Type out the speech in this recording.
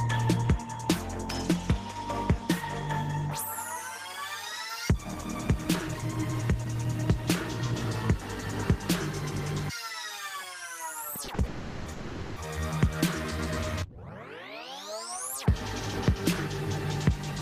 (no speech)